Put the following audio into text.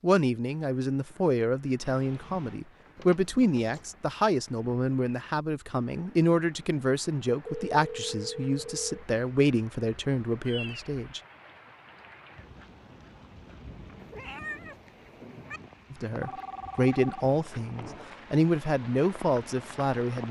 One evening I was in the foyer of the Italian Comedy, where between the acts, the highest noblemen were in the habit of coming in order to converse and joke with the actresses who used to sit there waiting for their turn to appear on the stage. To her, great in all things, and he would have had no faults if flattery had